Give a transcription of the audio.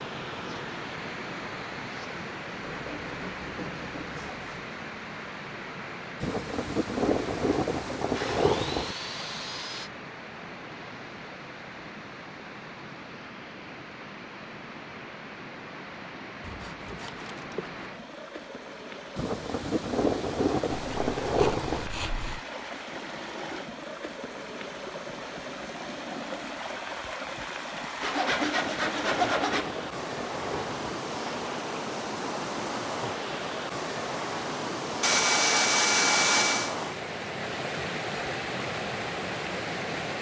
(no speech)